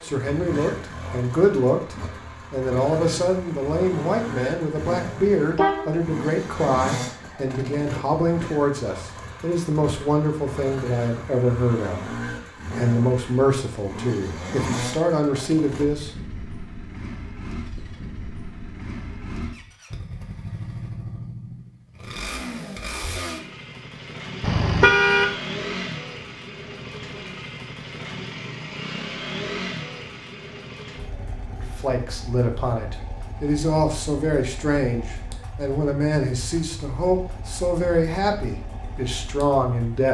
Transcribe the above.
Sir Henry looked, and Good looked, and then all of a sudden the lame white man with a black beard uttered a great cry and began hobbling towards us. It is the most wonderful thing that I have ever heard of, and the most merciful too. If you start on receipt of this, flakes lit upon it. It is all so very strange, and when a man has ceased to hope, so very happy, is strong in death.